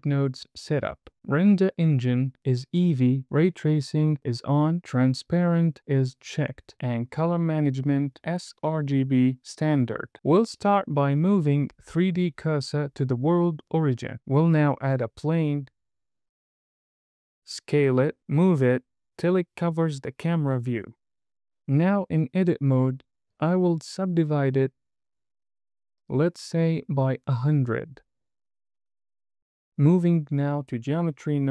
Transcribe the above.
nodes setup. Render engine is Eevee, ray tracing is on, transparent is checked, and color management sRGB standard. We'll start by moving 3D cursor to the world origin. We'll now add a plane, scale it, move it till it covers the camera view. Now in edit mode, I will subdivide it, let's say by 100. Moving now to geometry node.